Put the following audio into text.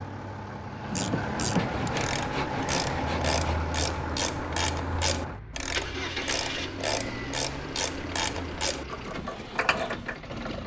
(no speech)